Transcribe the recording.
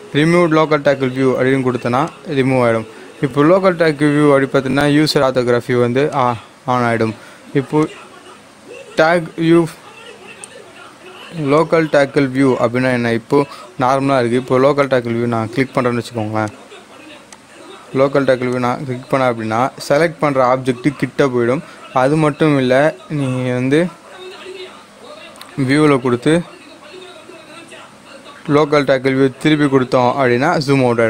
Remove local title view அப்படின்னு கொடுத்தனா remove ஆகிடும். இப்போ லோக்கல் டைட்டில் வியூ அப்படி பார்த்தீங்கன்னா யூசர் ஆர்த்தோகிராஃபி வந்து ஆன் ஆகிடும். இப்போது take view local title view அப்படின்னா என்ன, இப்போது நார்மலாக இருக்குது. இப்போ லோக்கல் டைட்டில் வியூ நான் கிளிக் பண்ணுறேன்னு வச்சுக்கோங்களேன். லோக்கல் டைட்டில் வியூ நான் கிளிக் பண்ணேன் அப்படின்னா செலக்ட் பண்ணுற ஆப்ஜெக்ட்டு கிட்ட போயிடும். அது மட்டும் இல்லை, நீங்கள் வந்து வியூவில் கொடுத்து லோக்கல் டைட்டில் வியூ திருப்பி கொடுத்தோம் அப்படின்னா ஜூம் அவுட் ஆகிடும்.